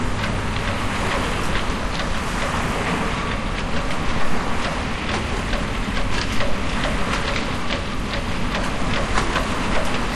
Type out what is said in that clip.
(no speech)